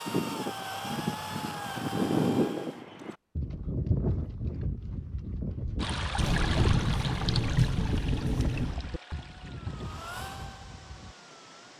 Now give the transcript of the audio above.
(no speech)